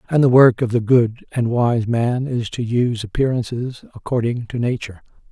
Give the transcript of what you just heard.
And the work of the good and wise man is to use appearances according to nature.